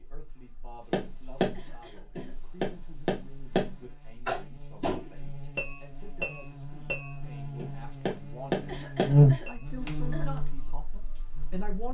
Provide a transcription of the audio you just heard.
earthly father loves the child, creep into his room with anger in troubled face, and sit down at his feet, saying, when asked if he wanted anything, "I feel so naughty, papa, and I want